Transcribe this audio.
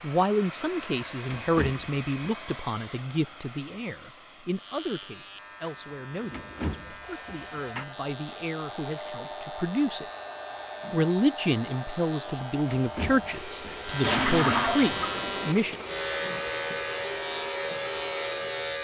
While in some cases inheritance may be looked upon as a gift to the heir, in other cases, elsewhere noted, it is partly earned by the heir who has helped to produce it. Religion impels to the building of churches, to the support of priests, missions.